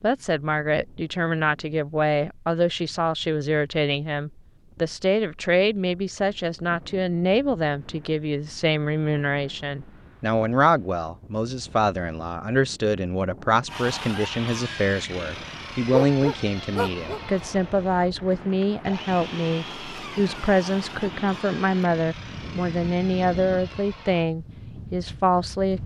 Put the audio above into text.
"But," said Margaret, determined not to give way, although she saw she was irritating him, "the state of trade may be such as not to enable them to give you the same remuneration." Now when Raguel, Moses' father-in-law, understood in what a prosperous condition his affairs were, he willingly came to meet him. "Could sympathize with me and help me, whose presence could comfort my mother more than any other earthly thing, is falsely